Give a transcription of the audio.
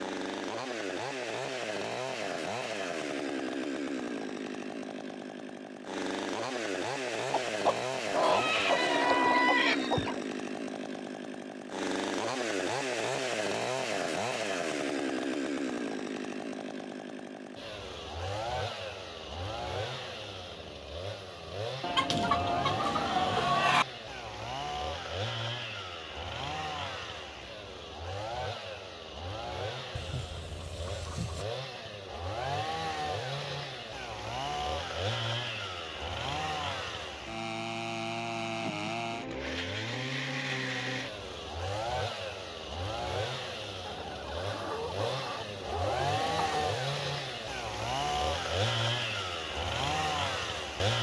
(no speech)